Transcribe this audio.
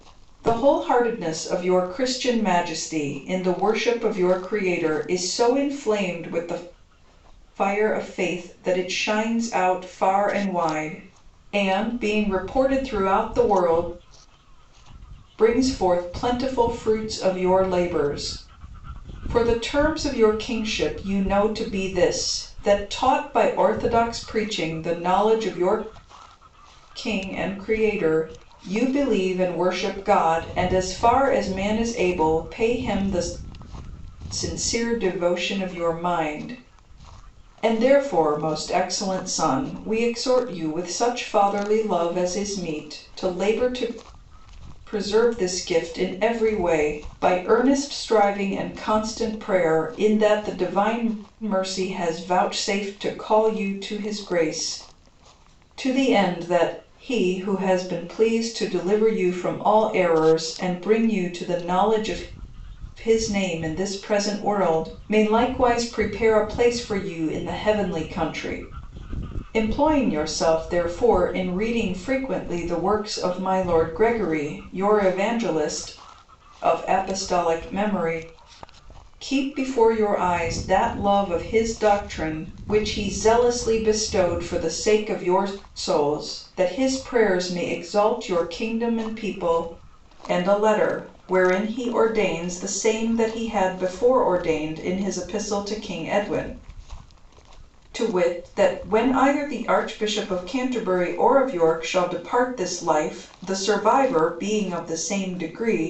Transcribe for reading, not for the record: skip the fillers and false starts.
The wholeheartedness of your Christian majesty in the worship of your Creator is so inflamed with the fire of faith that it shines out far and wide, and, being reported throughout the world, brings forth plentiful fruits of your labors. For the terms of your kingship you know to be this, that taught by orthodox preaching the knowledge of your King and Creator, you believe and worship God, and as far as man is able, pay Him the sincere devotion of your mind. And therefore, most excellent Son, we exhort you with such fatherly love as is meet, to labor to preserve this gift in every way, by earnest striving and constant prayer, in that the divine mercy has vouchsafed to call you to His grace, to the end that He who has been pleased to deliver you from all errors and bring you to the knowledge of His name in this present world, may likewise prepare a place for you in the heavenly country. Employing yourself, therefore, in reading frequently the works of my Lord Gregory, your evangelist of apostolic memory, keep before your eyes that love of his doctrine which he zealously bestowed for the sake of your souls, that his prayers may exalt your kingdom and people, and a letter, wherein he ordains the same that he had before ordained in his epistle to King Edwin, to wit, that when either the Archbishop of Canterbury or of York shall depart this life, the survivor, being of the same degree,